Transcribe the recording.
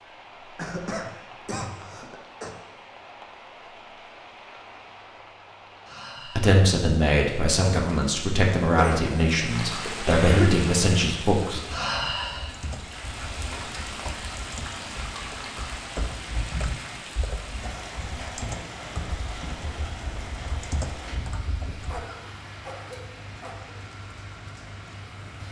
Attempts have been made by some governments to protect the morality of nations by beheading licentious books.